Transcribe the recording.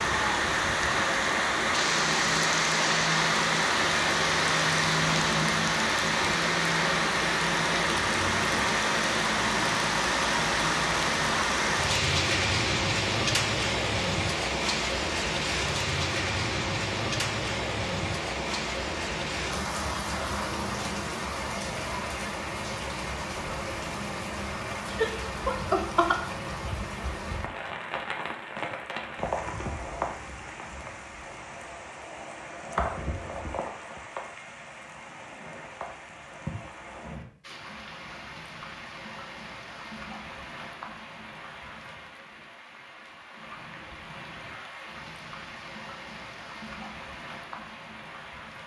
(no speech)